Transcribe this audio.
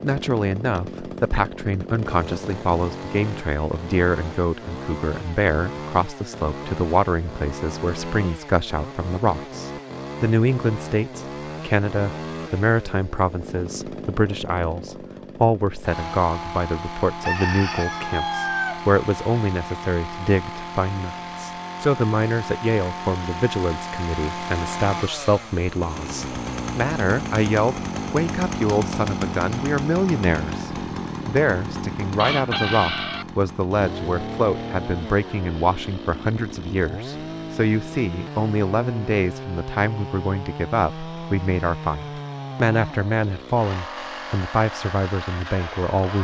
Naturally enough, the pack train unconsciously follows the game trail of deer and goat and cougar and bear across the slope to the watering places where springs gush out from the rocks. The New England states, Canada, the Maritime provinces, the British Isles, all were set agog by the reports of the new gold camps, where it was only necessary to dig to find nuggets. So the miners at Yale formed the Vigilance Committee and established self-made laws. "Matter," I yelled. "Wake up, you old son of a gun, we are millionaires!" There, sticking right out of the rock, was the ledge where float had been breaking and washing for hundreds of years. So you see, only 11 days from the time we were going to give up, we'd made our find. Man after man had fallen, and the 5 survivors in the bank were all wounded.